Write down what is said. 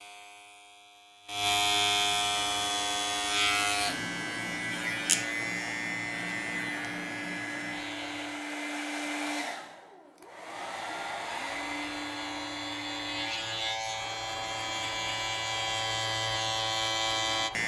(no speech)